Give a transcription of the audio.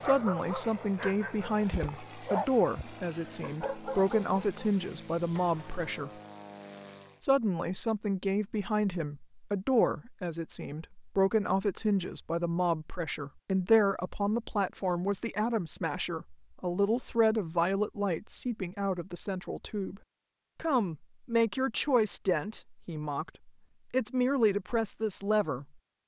Suddenly something gave behind him, a door, as it seemed, broken off its hinges by the mob pressure. Suddenly something gave behind him, a door, as it seemed, broken off its hinges by the mob pressure. And there upon the platform was the Atom Smasher, a little thread of violet light seeping out of the central tube. "Come, make your choice, Dent," he mocked. "It's merely to press this lever."